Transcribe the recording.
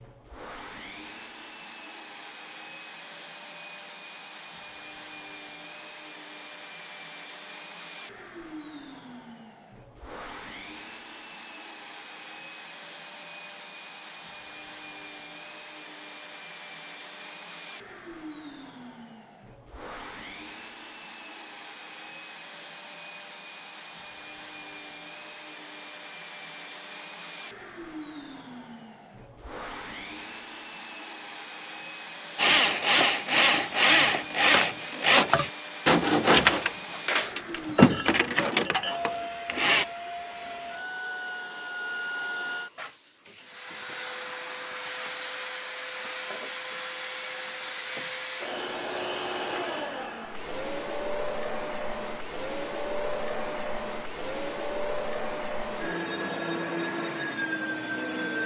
(no speech)